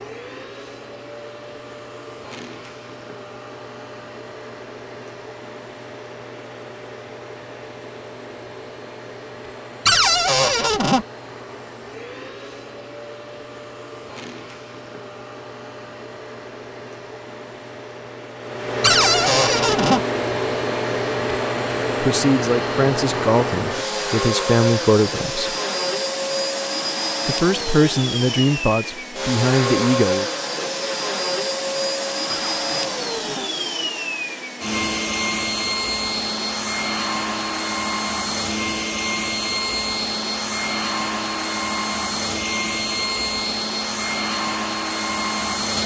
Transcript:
Proceeds like Francis Galton with his family photographs. The first person in the dream thoughts behind the ego.